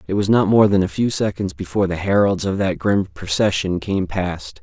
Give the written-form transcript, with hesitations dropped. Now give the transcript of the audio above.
It was not more than a few seconds before the heralds of that grim procession came past,